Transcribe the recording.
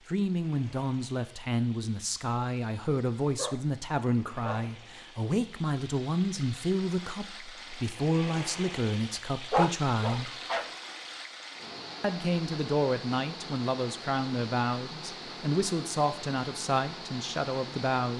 Dreaming when dawn's left hand was in the sky, I heard a voice within the tavern cry, "Awake, my little ones, and fill the cup, before life's liquor in its cup be dry." Lad came to the door at night, when lovers crowned their vows, and whistled soft and out of sight, in shadow of the boughs.